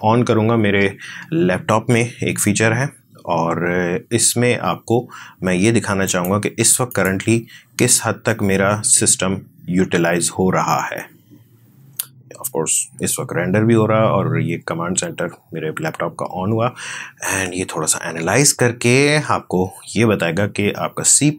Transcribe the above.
On करूँगा मेरे laptop में एक फ़ीचर है और इसमें आपको मैं ये दिखाना चाहूँगा कि इस वक्त करंटली किस हद तक मेरा सिस्टम यूटिलाइज हो रहा है। ऑफ कोर्स इस वक्त रेंडर भी हो रहा है और ये कमांड सेंटर मेरे लैपटॉप का ऑन हुआ एंड ये थोड़ा सा एनालाइज करके आपको ये बताएगा कि आपका